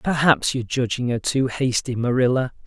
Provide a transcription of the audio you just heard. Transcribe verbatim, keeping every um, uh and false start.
Perhaps you're judging her too hasty, Marilla.